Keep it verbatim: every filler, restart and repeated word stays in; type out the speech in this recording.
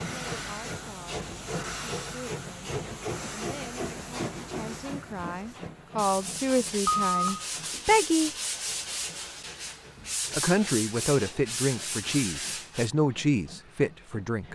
Cry called two or three times, Peggy. A country without a fit drink for cheese has no cheese fit for drink.